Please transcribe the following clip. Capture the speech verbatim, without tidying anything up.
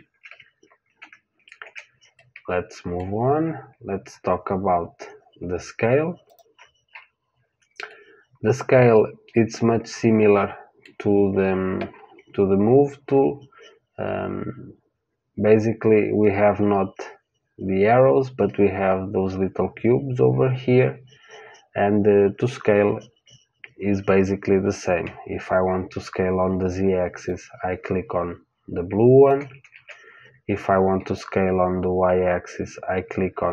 Let's move on. Let's talk about the scale. The scale, it's much similar to the to the move tool. Um, basically, we have not the arrows, but we have those little cubes over here, and uh, to scale is basically the same. If I want to scale on the z-axis, I click on the blue one. If I want to scale on the y-axis, I click on